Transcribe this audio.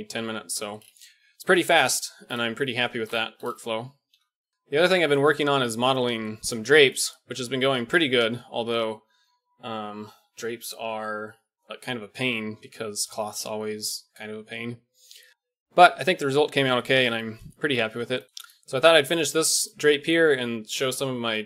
10 minutes, so it's pretty fast, and I'm pretty happy with that workflow. The other thing I've been working on is modeling some drapes, which has been going pretty good, although drapes are kind of a pain because cloth's always kind of a pain. But I think the result came out okay, and I'm pretty happy with it. So I thought I'd finish this drape here and show some of my